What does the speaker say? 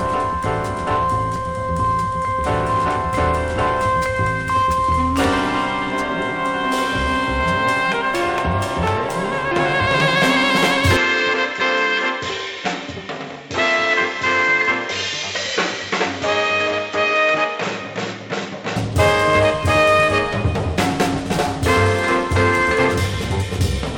(no speech)